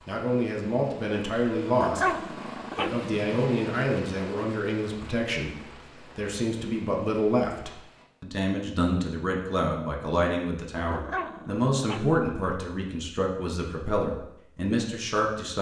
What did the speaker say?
Not only has Malta been entirely lost, but of the Ionian Islands that were under English protection, there seems to be but little left. The damage done to the Red Cloud by colliding with the tower. The most important part to reconstruct was the propeller, and Mr. Sharp decided